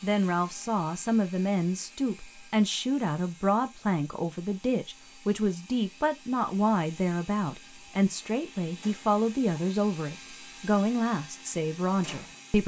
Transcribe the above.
Then Ralph saw some of the men stoop and shoot out a broad plank over the ditch, which was deep but not wide thereabout, and straightway he followed the others over it, going last save Roger.